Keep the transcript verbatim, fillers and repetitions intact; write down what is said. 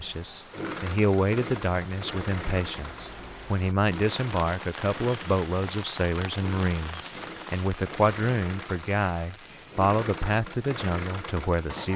that he awaited the darkness with impatience, when he might disembark a couple of boatloads of sailors and marines, and with the quadroon for guide follow the path through the jungle to where the sea